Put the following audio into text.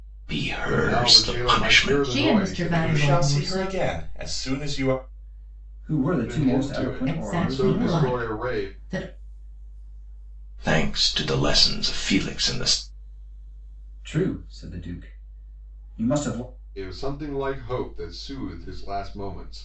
be hers the punishment. She and Mr. Van you shall see her again as soon as you are. Who were the two most eloquent orators? Thanks to the lessons of Felix and the... True, said the Duke. You must have... It was something like hope that soothed his last moments.